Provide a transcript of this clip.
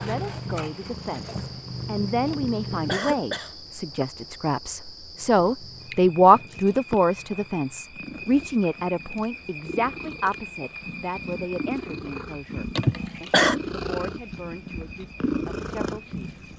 Let us go to the fence, and then we may find a way, suggested Scraps. So they walked through the forest to the fence, reaching it at a point exactly opposite that where they had entered the enclosure. The board had burned to a distance of several feet,